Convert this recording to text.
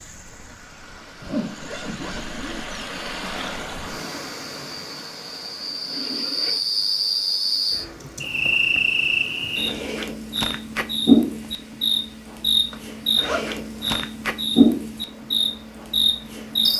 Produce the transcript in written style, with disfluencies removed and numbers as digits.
(no speech)